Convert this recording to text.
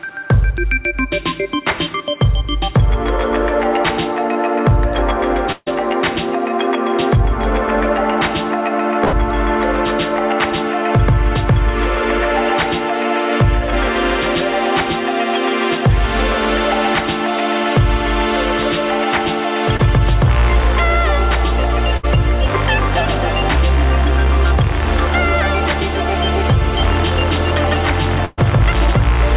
(no speech)